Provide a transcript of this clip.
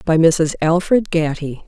by Mrs. Alfred Gatty.